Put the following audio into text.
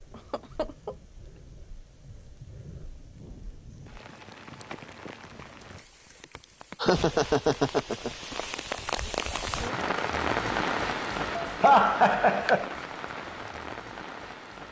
(no speech)